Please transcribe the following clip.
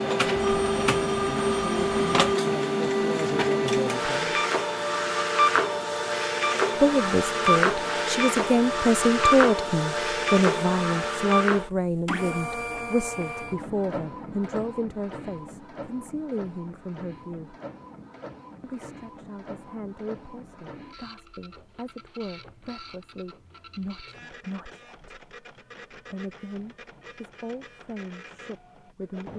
Full of this thought, she was again pressing toward him, when a violent flurry of rain and wind whistled before her and drove into her face, concealing him from her view. He stretched out his hand to repulse her, gasping, as it were, breathlessly, "Not yet, not yet." And again his whole frame shook with an